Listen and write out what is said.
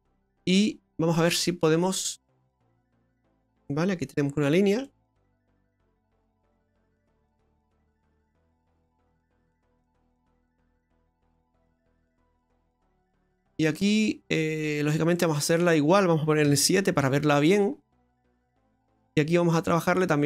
Y vamos a ver si podemos... Vale, aquí tenemos una línea. Y aquí, lógicamente, vamos a hacerla igual. Vamos a ponerle 7 para verla bien. Y aquí vamos a trabajarle también